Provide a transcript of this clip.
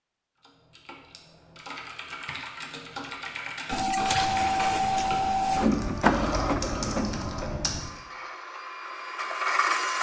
(no speech)